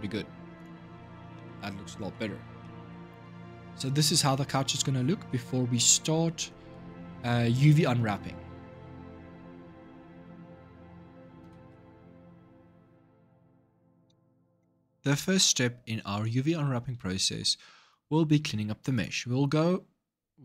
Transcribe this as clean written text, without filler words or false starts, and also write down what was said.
Pretty good. That looks a lot better. So this is how the couch is going to look before we start UV unwrapping. The first step in our UV unwrapping process will be cleaning up the mesh. We'll go